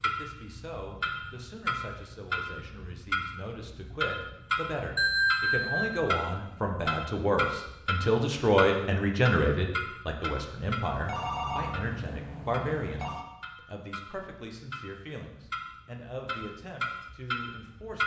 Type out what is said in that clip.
If this be so, the sooner such a civilization receives notice to quit, the better. It can only go on from bad to worse, until destroyed and regenerated, like the Western Empire, by energetic barbarians. Of these perfectly sincere feelings, and of the attempt to enforce